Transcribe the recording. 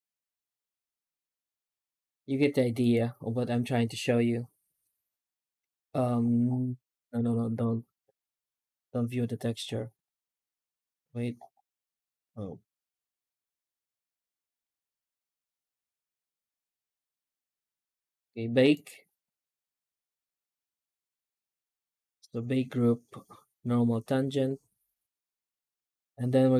You get the idea of what I'm trying to show you. No, no, no, don't view the texture. Wait. Oh. Okay, bake. So bake group, normal tangent, and then we're